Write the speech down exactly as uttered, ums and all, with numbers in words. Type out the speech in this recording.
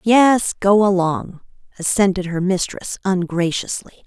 "Yes, go along," assented her mistress ungraciously.